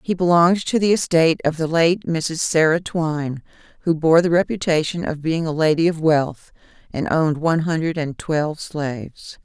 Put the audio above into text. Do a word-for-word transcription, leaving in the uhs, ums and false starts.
He belonged to the estate of the late Missus Sarah Twine, who bore the reputation of being a lady of wealth and owned one hundred twelve slaves.